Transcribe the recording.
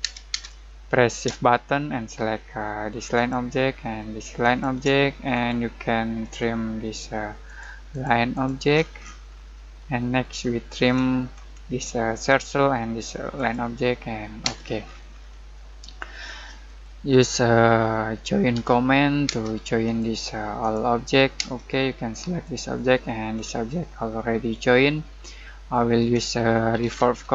press shift button and select this line object and this line object, and you can trim this line object. And next we trim this circle and this line object, and okay. Use join command to join this all object. Okay, you can select this object and this object already joined. I will use revolve